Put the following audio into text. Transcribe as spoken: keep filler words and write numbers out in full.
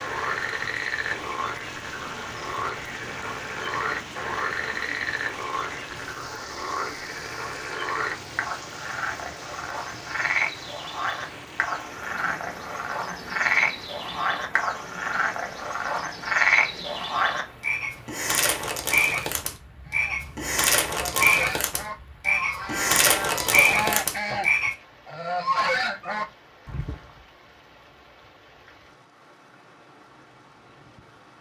(no speech)